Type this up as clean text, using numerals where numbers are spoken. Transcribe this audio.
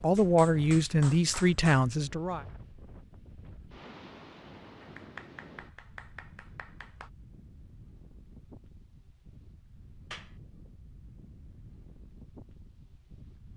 All the water used in these 3 towns is derived.